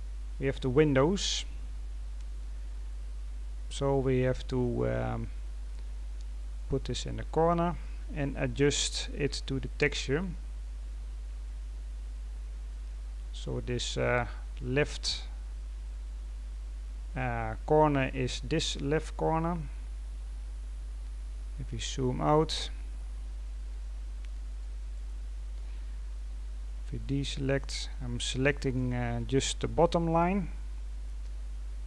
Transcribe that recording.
we have the windows, so we have to put this in the corner and adjust it to the texture. So this left corner is this left corner. If we zoom out, if we deselect, I'm selecting just the bottom line.